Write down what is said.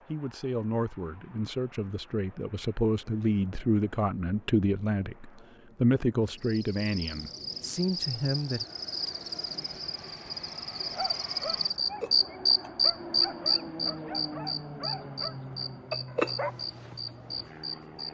He would sail northward in search of the strait that was supposed to lead through the continent to the Atlantic, the mythical Strait of Anian. It seemed to him that